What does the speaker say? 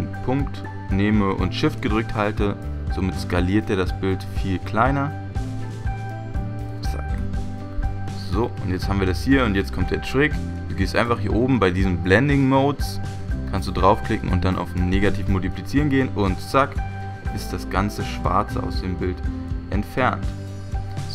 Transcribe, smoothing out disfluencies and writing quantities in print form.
Punkt nehme und Shift gedrückt halte, somit skaliert er das Bild viel kleiner. Zack. So, und jetzt haben wir das hier und jetzt kommt der Trick. Du gehst einfach hier oben bei diesen Blending Modes, kannst du draufklicken und dann auf negativ multiplizieren gehen und zack, ist das ganze Schwarze aus dem Bild entfernt.